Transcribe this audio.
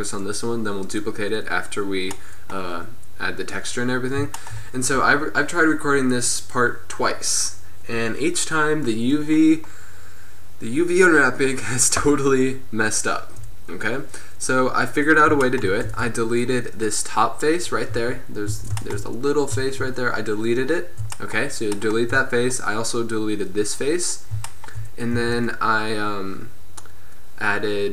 on this one, then we'll duplicate it after we add the texture and everything. And so I've tried recording this part twice, and each time the UV unwrapping has totally messed up. Okay, so I figured out a way to do it. I deleted this top face right there. There's a little face right there. I deleted it. Okay, so you delete that face. I also deleted this face, and then I added